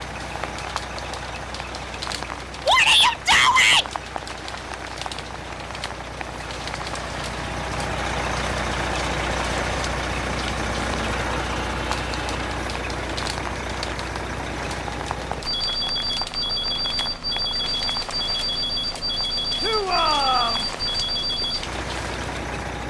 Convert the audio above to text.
What are you doing?